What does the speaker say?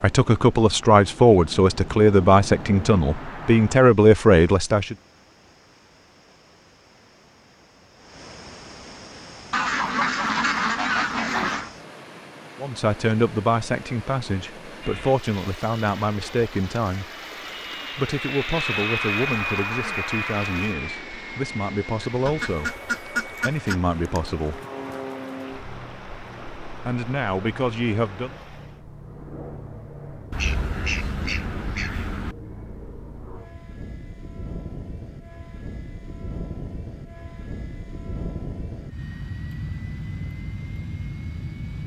I took a couple of strides forward so as to clear the bisecting tunnel, being terribly afraid lest I should... Once I turned up the bisecting passage, but fortunately found out my mistake in time. But if it were possible that a woman could exist for 2,000 years, this might be possible also. Anything might be possible. And now, because ye have done...